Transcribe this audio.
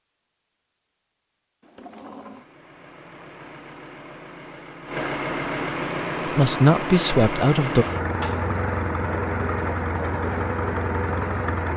Must not be swept out of the